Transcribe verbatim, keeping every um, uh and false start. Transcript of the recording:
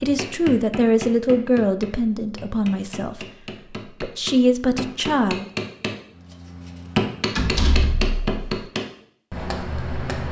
It is true that there is a little girl dependent upon myself, but she is but a child.